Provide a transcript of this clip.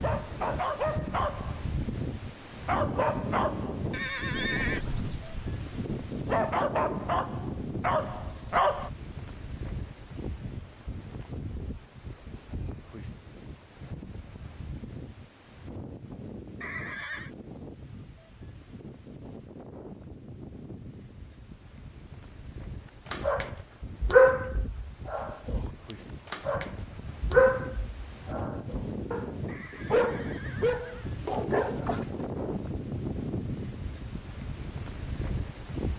(no speech)